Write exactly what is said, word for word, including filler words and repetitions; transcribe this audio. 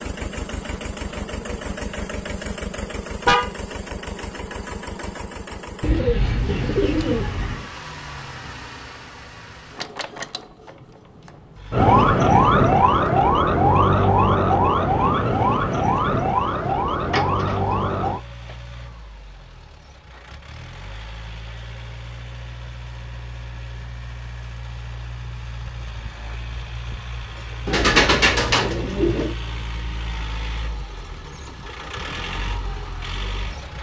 (no speech)